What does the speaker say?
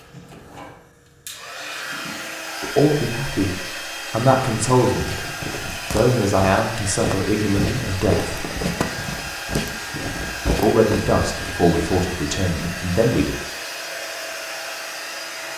All be happy, and that consoles me, grown as I am, concerned with ignominy and death. Already dusk before we thought of returning, and then we did.